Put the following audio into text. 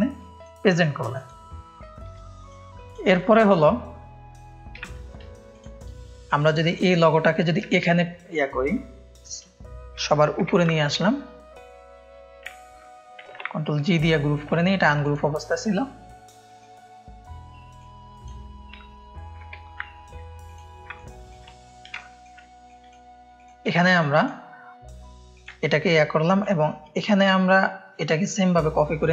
Present করবে। এরপরে হলো আমরা যদি এই লোগোটাকে যদি এখানে করি, সবার উপরে নিয়ে আসলাম, কন্ট্রোল জি দিয়ে গ্রুপ করে নিই, এটা আনগ্রুপ অবস্থা ছিল। এখানে আমরা এটাকে করলাম এবং এখানে আমরা এটাকে সেম ভাবে কপি করে